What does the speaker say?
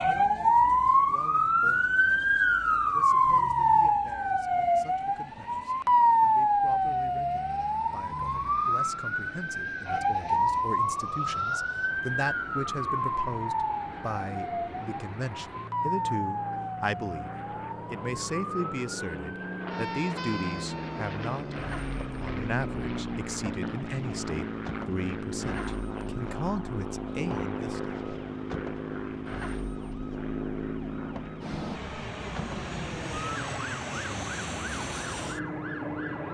Was supposed that the affairs of such a companions can be properly regulated by a government less comprehensive in its organs or institutions than that which has been proposed by the Convention. Hitherto, I believe, it may safely be asserted that these duties have not, on an average, exceeded in any state 3%. Can call to its aid this